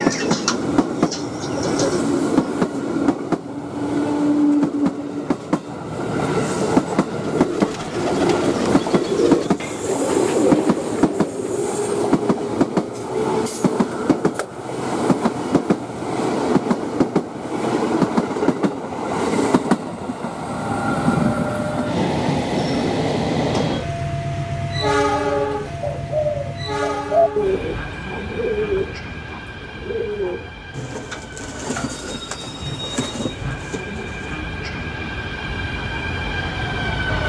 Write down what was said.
(no speech)